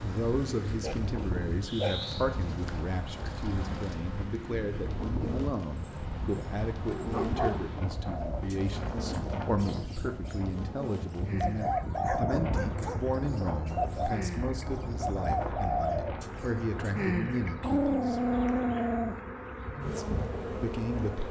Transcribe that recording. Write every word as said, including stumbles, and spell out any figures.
Those of his contemporaries who have hearkened with rapture to his playing have declared that he alone could adequately interpret his tone creations, or make perfectly intelligible his method. Aventi, born in Rome, passed most of his life in London, where he attracted many pupils. Became the